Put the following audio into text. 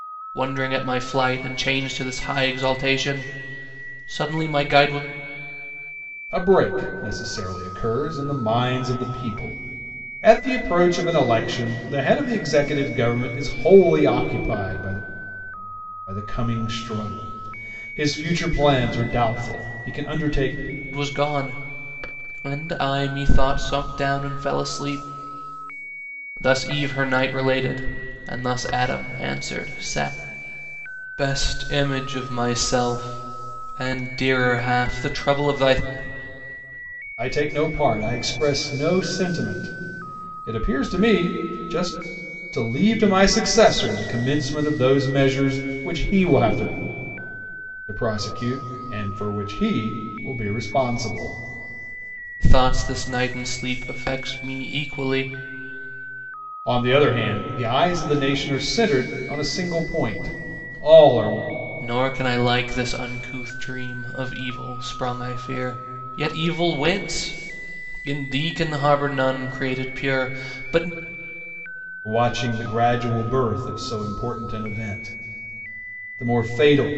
wondering at my flight and change to this high exaltation. Suddenly my guide was... A break necessarily occurs in the minds of the people. At the approach of an election, the head of the executive government is wholly occupied by the coming struggle. His future plans are doubtful. He can undertake... It was gone, and I, methought, sunk down and fell asleep. Thus Eve her night related, and thus Adam answered, sad. Best image of myself, and dearer half, the trouble of thy... I take no part, I express no sentiment. It appears to me just to leave to my successor the commencement of those measures which he will have to prosecute, and for which he will be responsible. Thoughts this night in sleep affects me equally. On the other hand, the eyes of the nation are centered on a single point. All are... Nor can I like this uncouth dream of evil sprung, I fear. Yet evil wins. In thee can harbor none created pure, but... Watching the gradual birth of so important an event, the more fatal